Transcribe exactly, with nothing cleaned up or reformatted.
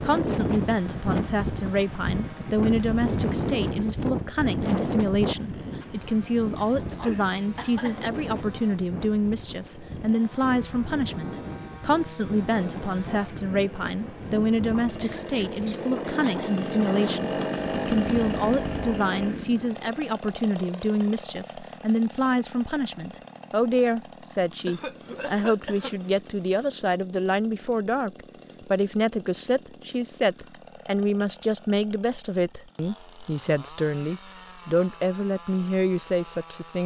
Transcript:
Constantly bent upon theft and rapine, though in a domestic state it is full of cunning and dissimulation. It conceals all its designs, seizes every opportunity of doing mischief, and then flies from punishment. Constantly bent upon theft and rapine, though in a domestic state it is full of cunning and dissimulation. It conceals all its designs, seizes every opportunity of doing mischief, and then flies from punishment. "Oh dear," said she, "I hoped we should get to the other side of the line before dark. But if Netteke's set, she's set, and we must just make the best of it." "He said sternly, 'Don't ever let me hear you say such a thing